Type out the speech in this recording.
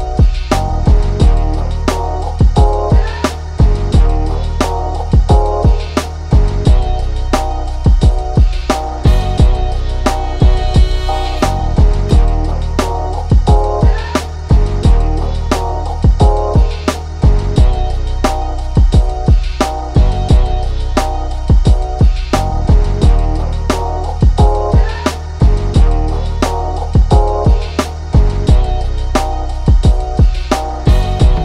(no speech)